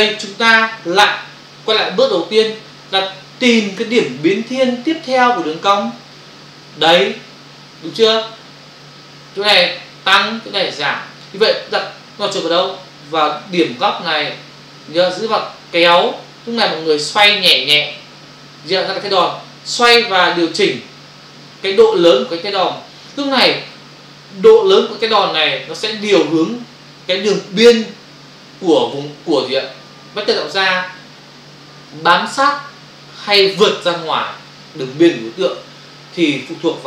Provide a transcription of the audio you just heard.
chúng ta lại quay lại bước đầu tiên là tìm cái điểm biến thiên tiếp theo của đường cong. Đấy, đúng chưa? Chỗ này tăng, chỗ này giảm. Như vậy đặt nó chụp vào đâu? Vào điểm góc này. Nhớ giữ vào kéo. Lúc này mọi người xoay nhẹ nhẹ. Giờ ra cái tay đòn, xoay và điều chỉnh cái độ lớn của cái tay đòn. Lúc này độ lớn của cái đòn này nó sẽ điều hướng cái đường biên của vùng vectор tạo ra bám sát hay vượt ra ngoài đường biên của đối tượng thì phụ thuộc vào